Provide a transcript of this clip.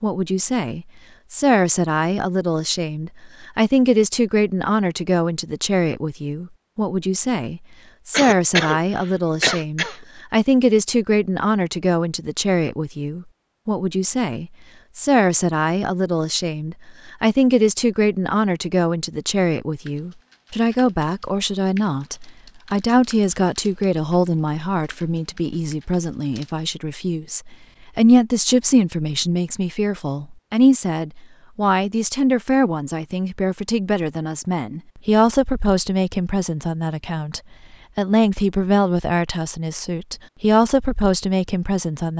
"What would you say?" "Sir," said I, a little ashamed, "I think it is too great an honour to go into the chariot with you." "What would you say?" "Sir," said I, a little ashamed, "I think it is too great an honour to go into the chariot with you." "What would you say?" "Sir," said I, a little ashamed, "I think it is too great an honour to go into the chariot with you." Should I go back, or should I not? I doubt he has got too great a hold in my heart for me to be easy presently if I should refuse. And yet this gipsy information makes me fearful. And he said, "Why, these tender fair ones, I think, bear fatigue better than us men." He also proposed to make him presents on that account. At length he prevailed with Aretas and his suit.